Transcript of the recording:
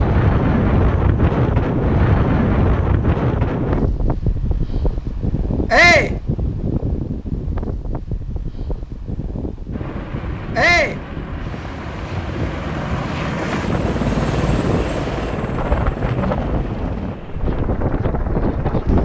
¡Eh! ¡Eh!